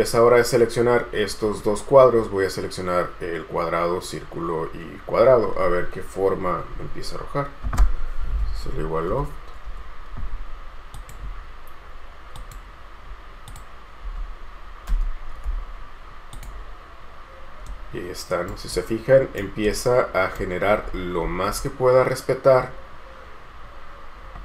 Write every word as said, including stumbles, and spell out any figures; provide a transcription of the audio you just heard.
Es hora de seleccionar estos dos cuadros. Voy a seleccionar el cuadrado, círculo y cuadrado, a ver qué forma empieza a arrojar. Solo igual loft. Y ahí están. Si se fijan, empieza a generar lo más que pueda respetar